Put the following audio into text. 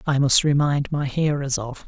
I must remind my hearers of.